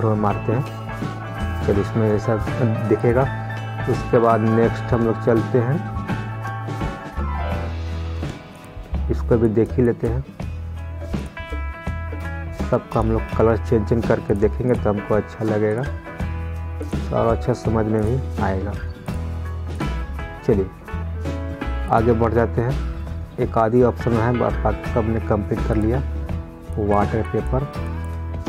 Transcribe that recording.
और मारते हैं। चलिए इसमें ऐसा दिखेगा। उसके बाद नेक्स्ट हम लोग चलते हैं, इसको भी देख ही लेते हैं। सबका हम लोग कलर चेंज करके देखेंगे तो हमको अच्छा लगेगा और अच्छा समझ में भी आएगा। चलिए आगे बढ़ जाते हैं। एक आधी ऑप्शन है, बाकी सब ने कंप्लीट कर लिया। Water vapour